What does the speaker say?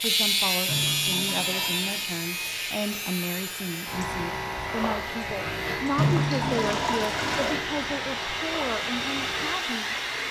His son followed, and the others in their turn, and a merry singing ensued. For my people, not because they are here, but because they are poor and unhappy.